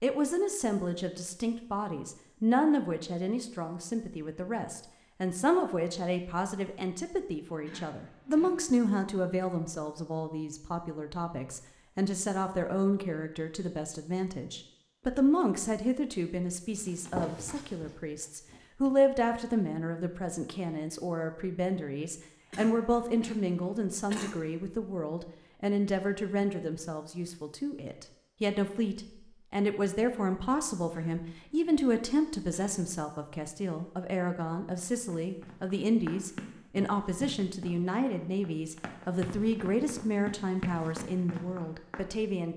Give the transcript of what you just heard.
It was an assemblage of distinct bodies, none of which had any strong sympathy with the rest, and some of which had a positive antipathy for each other. The monks knew how to avail themselves of all these popular topics, and to set off their own character to the best advantage. But the monks had hitherto been a species of secular priests, who lived after the manner of the present canons or prebendaries, and were both intermingled in some degree with the world, and endeavored to render themselves useful to it. He had no fleet, and it was therefore impossible for him even to attempt to possess himself of Castile, of Aragon, of Sicily, of the Indies, in opposition to the united navies of the three greatest maritime powers in the world. Batavian